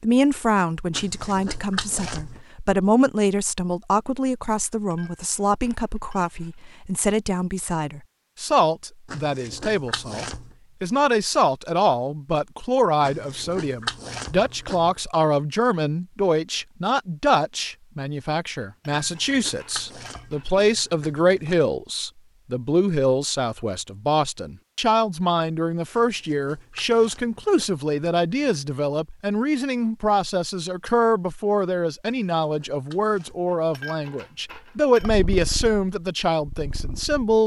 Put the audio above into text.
The man frowned when she declined to come to supper, but a moment later stumbled awkwardly across the room with a slopping cup of coffee and set it down beside her. Salt, that is table salt, is not a salt at all, but chloride of sodium. Dutch clocks are of German, Deutsch, not Dutch, manufacture. Massachusetts, the place of the Great Hills, the Blue Hills southwest of Boston. Child's mind during the first year shows conclusively that ideas develop and reasoning processes occur before there is any knowledge of words or of language, though it may be assumed that the child thinks in symbols